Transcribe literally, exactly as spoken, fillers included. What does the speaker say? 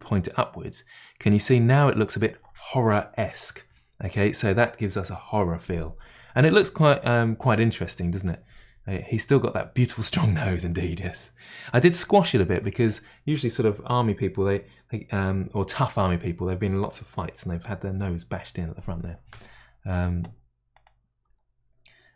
pointer upwards, can you see now it looks a bit horror-esque? Okay, so that gives us a horror feel. And it looks quite um, quite interesting, doesn't it? Uh, he's still got that beautiful strong nose indeed, yes. I did squash it a bit because usually sort of army people, they, they um, or tough army people, they've been in lots of fights and they've had their nose bashed in at the front there. Um,